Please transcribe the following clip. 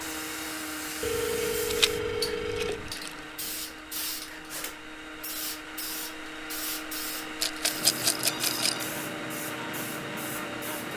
(no speech)